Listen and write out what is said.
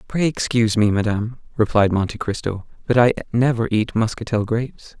"Pray excuse me, madame," replied Monte Cristo, "but I never eat muscatel grapes."